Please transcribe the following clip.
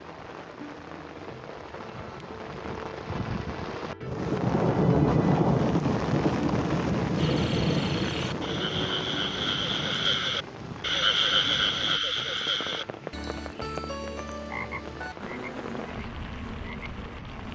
(no speech)